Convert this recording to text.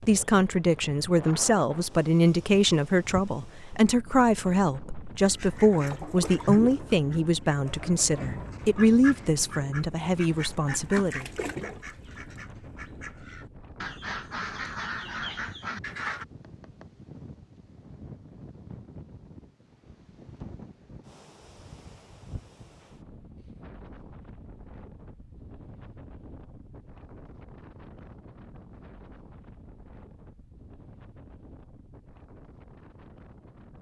These contradictions were themselves but an indication of her trouble, and her cry for help just before was the only thing he was bound to consider. It relieved this friend of a heavy responsibility.